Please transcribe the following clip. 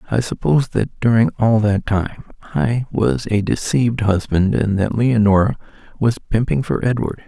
I suppose that during all that time, I was a deceived husband and that Leonora was pimping for Edward.